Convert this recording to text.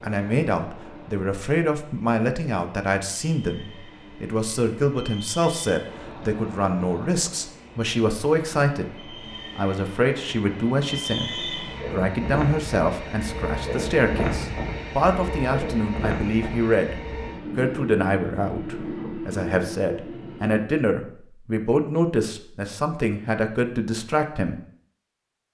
and I made out they were afraid of my letting out that I had seen them. It was Sir Gilbert himself said they could run no risks, but she was so excited. I was afraid she would do as she said, drag it down herself and scratch the staircase. Part of the afternoon, I believe he read. Gertrude and I were out, as I have said, and at dinner, we both noticed that something had occurred to distract him.